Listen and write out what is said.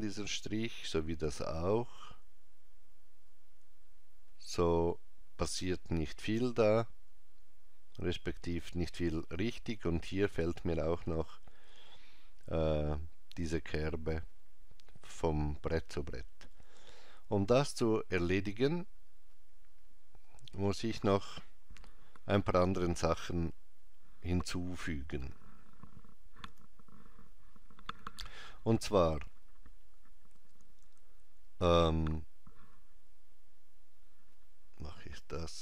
diesen Strich, so wie das auch. So passiert nicht viel da, respektive nicht viel richtig, und hier fällt mir auch noch diese Kerbe vom Brett zu Brett. Um das zu erledigen, muss ich noch ein paar andere Sachen hinzufügen. Und zwar mache ich das